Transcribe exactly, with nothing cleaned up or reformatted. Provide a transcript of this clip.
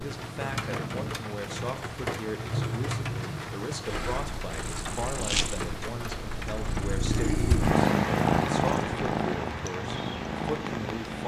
It is a fact that if one can wear soft footgear exclusively, the risk of frostbite is far less than if one is compelled to wear stiff boots. Soft footgear, of course, foot can move